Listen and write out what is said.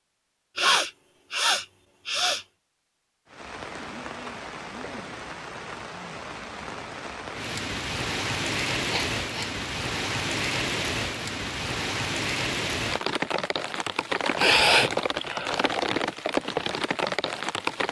(no speech)